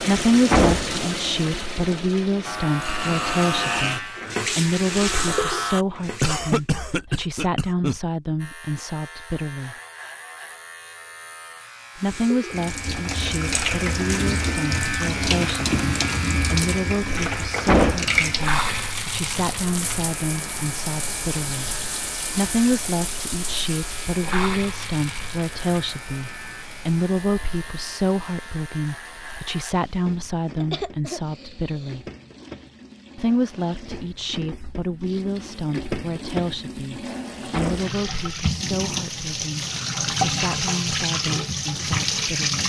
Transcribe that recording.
Nothing was left to each shoot but a wee-wheel stump where a tail should be, and Little Bo Peep was so heartbroken that she sat down beside them and sobbed bitterly. Nothing was left to each shoot but a wee-wheel stump where a tail should be, and Little Bo Peep was so heartbroken that she sat down beside them and sobbed bitterly. Nothing was left to each shoot but a wee-wheel stump where a tail should be, and Little Bo Peep was so heartbroken that she sat down beside them and sobbed bitterly. Nothing was left to each sheep but a wee-wheel stump where a tail should be, and Little Bo Peep was so heartbroken that she sat down beside them and sobbed bitterly.